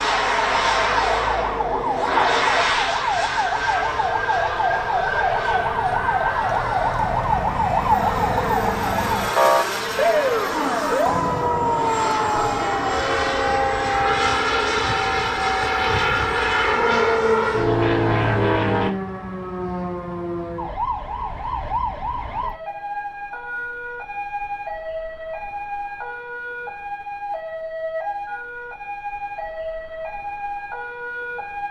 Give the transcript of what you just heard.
(no speech)